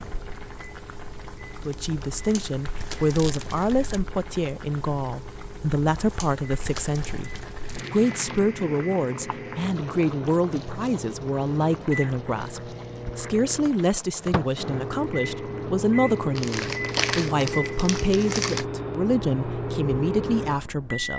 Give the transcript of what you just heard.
who achieved distinction were those of Arles and Poitiers in Gaul in the latter part of the 6th century. Great spiritual rewards and great worldly prizes were alike within her grasp. Scarcely less distinguished and accomplished was another Cornelia, the wife of Pompey the Great. Religion came immediately after Bishop.